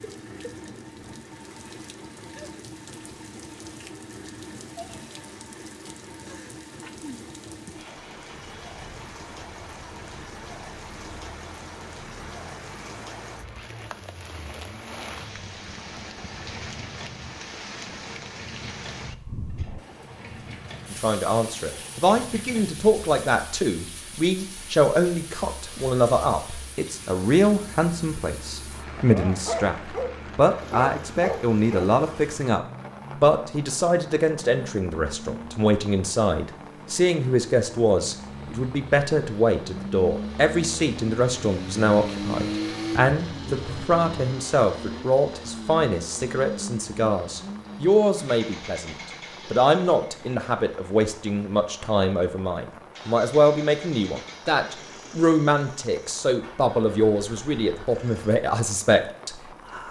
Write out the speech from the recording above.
Trying to answer it. If I begin to talk like that too, we shall only cut one another up. It's a real handsome place, Midden's strap, but I expect it'll need a lot of fixing up. But he decided against entering the restaurant and waiting inside. Seeing who his guest was, it would be better to wait at the door. Every seat in the restaurant was now occupied, and the proprietor himself had brought his finest cigarettes and cigars. Yours may be pleasant, but I'm not in the habit of wasting much time over mine. Might as well be making a new one. That romantic soap bubble of yours was really at the bottom of it, I suspect.